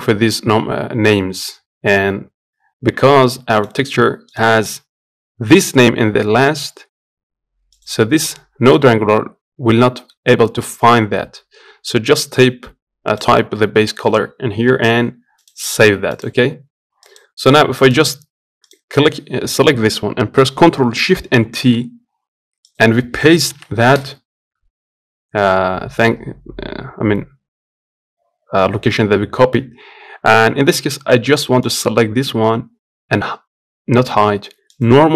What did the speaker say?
for these names, and because our texture has this name in the last, so this node wrangler will not able to find that. So just type the base color in here and save that. Okay, so now if I just select this one and press Ctrl Shift and T, and we paste that location that we copied, and in this case I just want to select this one and not hide, normal